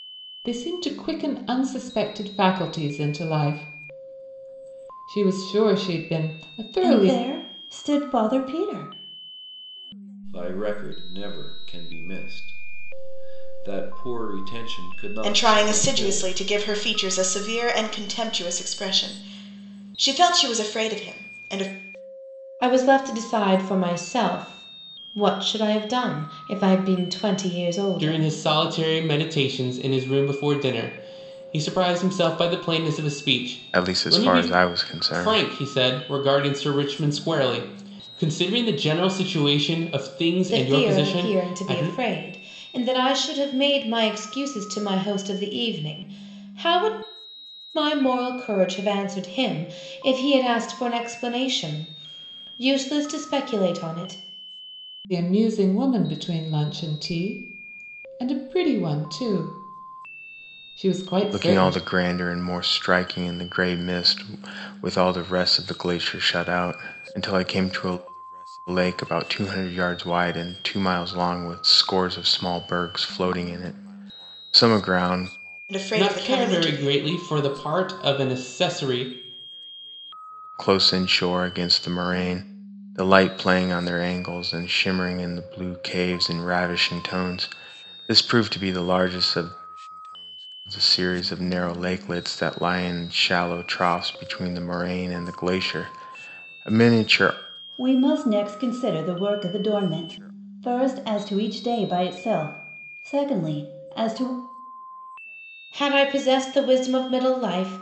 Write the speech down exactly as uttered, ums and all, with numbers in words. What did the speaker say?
They seemed to quicken unsuspected faculties into life. She was sure she'd been a thoroughly... And there stood Father Peter. Thy record never can be missed. That poor retention could not... And trying assiduously to give her features a severe and contemptuous expression. She felt she was afraid of him, and of... I was left to decide for myself. What should I have done if I had been twenty years older? During his solitary meditations in his room before dinner, he surprised himself by the plainness of his speech. At least as far as I was concerned. Frank, he said, regarding Sir Richmond squarely. Considering the general situation of things and your position... The fear of appearing to be afraid, and that I should have made my excuses to my host of the evening. How would my moral courage have answered him if he had asked for an explanation? Useless to speculate on it. The amusing woman between lunch and tea, and a pretty one, too. She was quite looking certain. All the grander and more striking in the gray mist, with all the rest of the glacier shut out, until I came to a lake about two hundred yards wide and two miles long, with scores of small bergs floating in it. Some aground. And afraid not care very greatly for the part of an accessory. Close inshore against the moraine. The light playing on their angles and shimmering in the blue caves in ravishing tones. This proved to be the largest of the series of narrow lakelets that lie in shallow troughs between the moraine and the glacier. A miniature... We must next consider the work of the dormant. First, as to each day by itself. Secondly, as to... Had I possessed the wisdom of middle life,